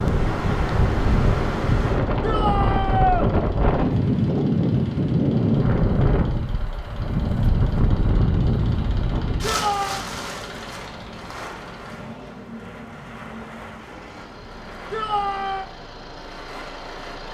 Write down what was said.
(no speech)